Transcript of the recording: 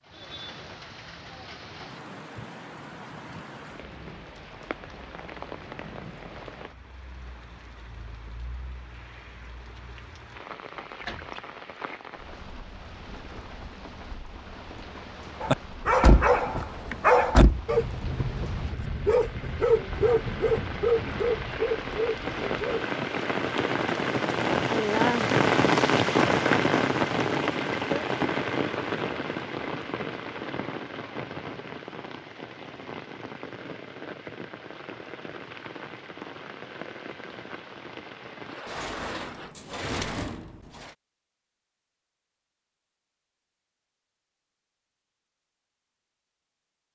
(no speech)